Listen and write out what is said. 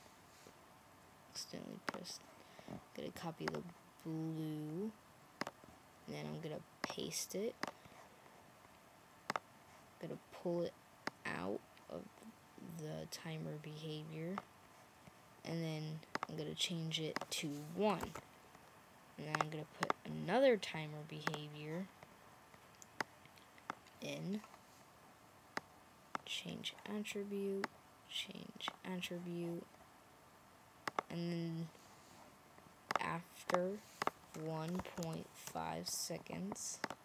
accidentally pressed. I'm gonna copy the blue, and then I'm gonna paste it. I'm gonna pull it out of the timer behavior, and then I'm gonna change it to 1. And then I'm gonna put another timer behavior in, change attribute, and then after 1.5 seconds,